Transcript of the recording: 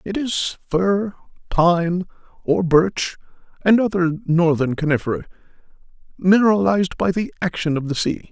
It is fir, pine, or birch, and other northern coniferae, mineralized by the action of the sea.